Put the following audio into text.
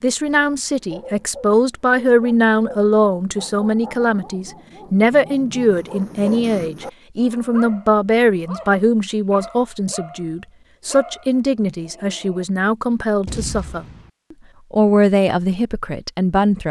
This renowned city, exposed by her renown alone to so many calamities, never endured in any age, even from the barbarians by whom she was often subdued, such indignities as she was now compelled to suffer. Or were they of the hypocrite and bun-thrower